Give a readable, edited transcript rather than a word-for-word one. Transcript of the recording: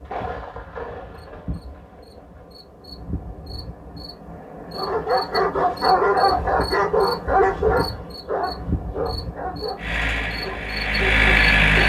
(no speech)